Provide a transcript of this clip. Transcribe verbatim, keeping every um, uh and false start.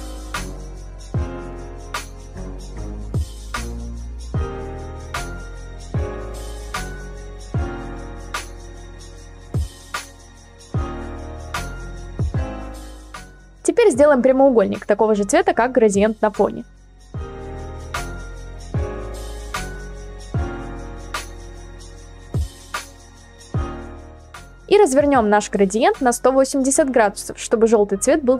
Теперь сделаем прямоугольник такого же цвета, как градиент на фоне. И развернем наш градиент на сто восемьдесят градусов, чтобы желтый цвет был